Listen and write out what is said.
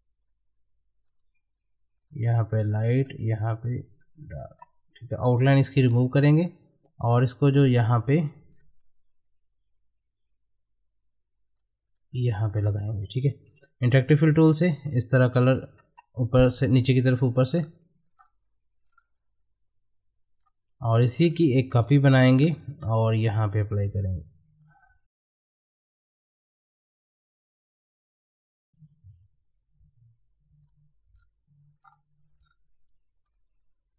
यहाँ पे लाइट, यहाँ पे डार्क, ठीक है। आउटलाइन इसकी रिमूव करेंगे और इसको जो यहाँ पे लगाएंगे, ठीक है। इंटरेक्टिव फिल टूल से इस तरह कलर ऊपर से नीचे की तरफ ऊपर से, और इसी की एक कॉपी बनाएंगे और यहाँ पे अप्लाई करेंगे।